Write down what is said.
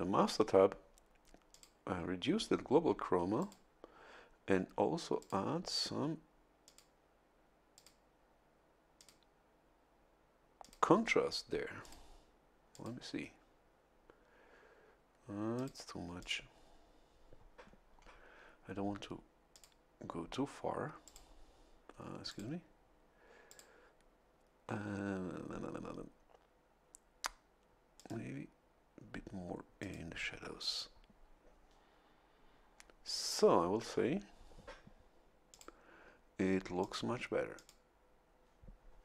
the master tab, reduce the global chroma, and also add some contrast there. Let me see. It's too much. I don't want to go too far. Excuse me. Maybe a bit more in the shadows. So I will say it looks much better.